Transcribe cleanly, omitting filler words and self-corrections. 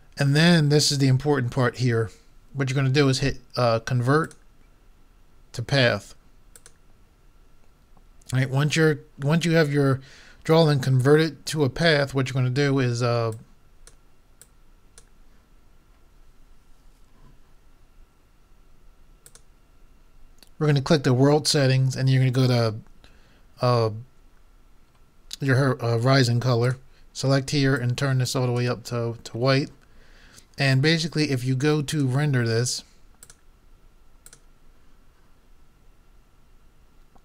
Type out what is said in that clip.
And then this is the important part here. What you're going to do is hit convert to path. All right, once you have your drawing converted to a path, what you're going to do is we're going to click the world settings, and you're going to go to your horizon color. Select here and turn this all the way up to white. And basically, if you go to render this,